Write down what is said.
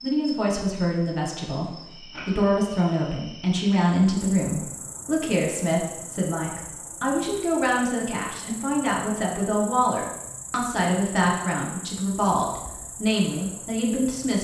Lydia's voice was heard in the vestibule. The door was thrown open, and she ran into the room. "Look here, Smith," said Mike. "I wish you'd go round to the cache and find out what's up with old Waller." Lost sight of the fact round which had revolved, namely, that he had been dismissed